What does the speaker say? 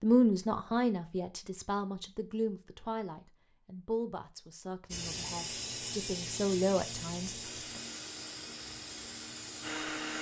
The moon was not high enough yet to dispel much of the gloom of the twilight, and bull bats were circling overhead, dipping so low at times